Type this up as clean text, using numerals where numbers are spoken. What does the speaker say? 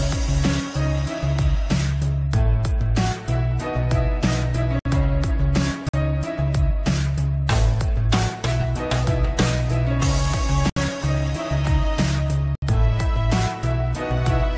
(no speech)